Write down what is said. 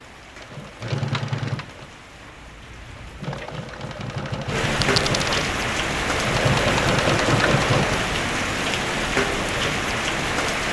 (no speech)